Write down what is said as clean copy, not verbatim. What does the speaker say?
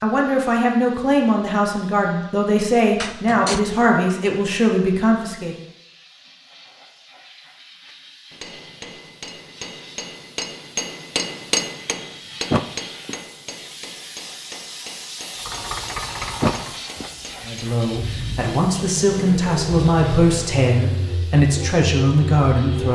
I wonder if I have no claim on the house and garden, though they say, now it is Harvey's, it will surely be confiscated. Lo, at once the silken tassel of my purse tear, and its treasure on the garden throw.